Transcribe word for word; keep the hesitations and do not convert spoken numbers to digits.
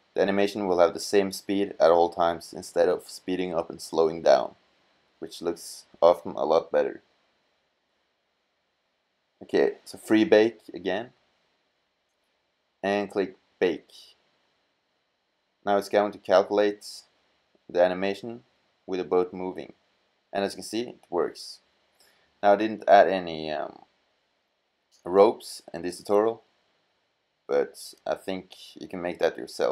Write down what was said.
The animation will have the same speed at all times instead of speeding up and slowing down, which looks often a lot better. Okay, so free bake again, and click bake. Now it's going to calculate the animation with the boat moving, and as you can see, it works. Now I didn't add any um, ropes in this tutorial, but I think you can make that yourself.